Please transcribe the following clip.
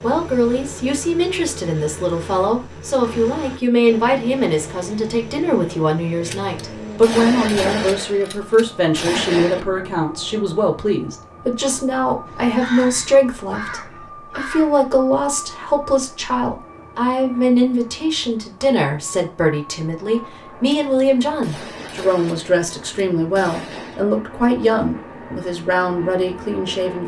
Well, girlies, you seem interested in this little fellow, so if you like, you may invite him and his cousin to take dinner with you on New Year's night. But when, on the anniversary of her first venture, she made up her accounts, she was well pleased. But just now, I have no strength left. I feel like a lost, helpless child. "I've an invitation to dinner," said Bertie timidly. "Me and William John." Jerome was dressed extremely well, and looked quite young, with his round, ruddy, clean-shaven